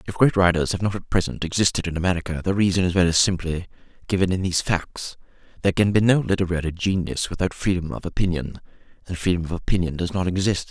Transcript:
If great writers have not at present existed in America, the reason is very simply given in these facts. There can be no literary genius without freedom of opinion, and freedom of opinion does not exist